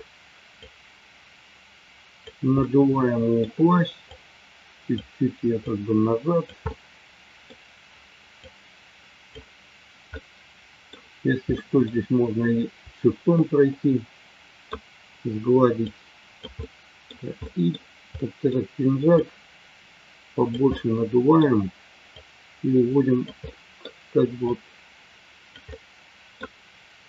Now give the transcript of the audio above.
Надуваемый плащ. Чуть-чуть я как бы назад. Если что, здесь можно и шифтом пройти, сгладить. И вот этот пинжак побольше надуваем и вводим как бы вот